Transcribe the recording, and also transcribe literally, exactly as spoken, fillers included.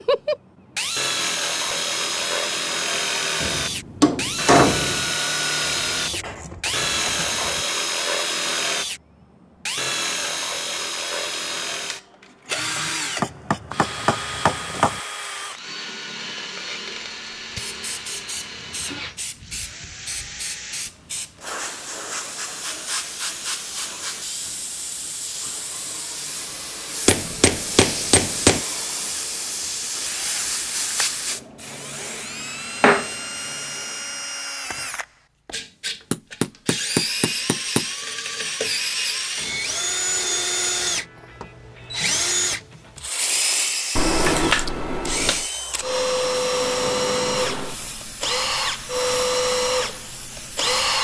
(no speech)